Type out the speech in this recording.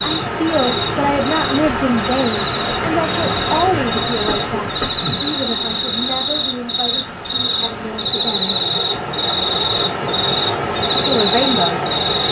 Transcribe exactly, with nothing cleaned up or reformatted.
I feel that I have not lived in vain, and I shall always feel like that, even if I should never be invited to tea at meals again. There were rainbows.